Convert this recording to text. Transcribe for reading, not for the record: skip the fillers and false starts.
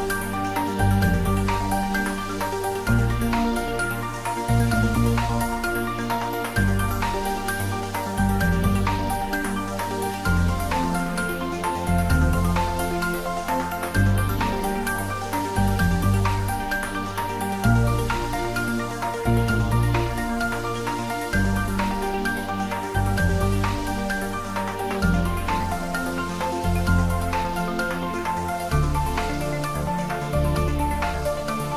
(no speech)